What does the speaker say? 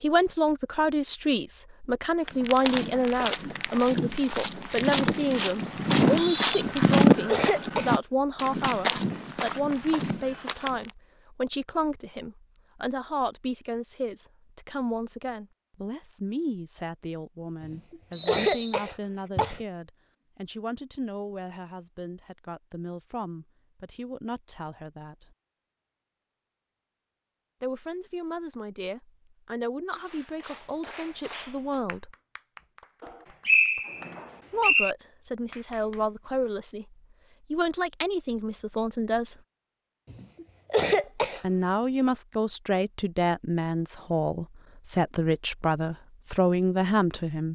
He went along the crowded streets, mechanically winding in and out among the people, but never seeing them, almost sick with longing about 1/2 hour, that one brief space of time, when she clung to him, and her heart beat against his, to come once again. "Bless me," said the old woman, as one thing after another appeared, and she wanted to know where her husband had got the mill from, but he would not tell her that. "They were friends of your mother's, my dear, and I would not have you break off old friendships for the world." "Margaret," said Mrs. Hale rather querulously, "you won't like anything Mr. Thornton does." "And now you must go straight to Dead Man's Hall," said the rich brother, throwing the ham to him.